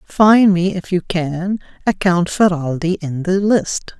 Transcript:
Find me, if you can, Account Feraldi in the list.